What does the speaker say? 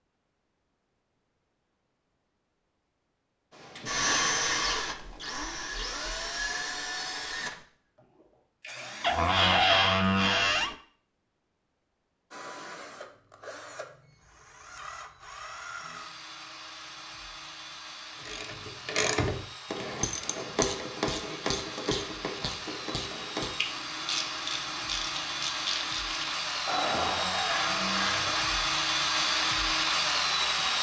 (no speech)